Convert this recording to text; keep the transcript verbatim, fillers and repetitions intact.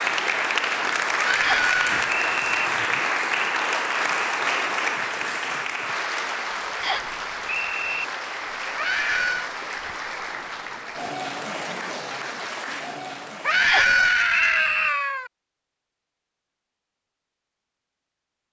(no speech)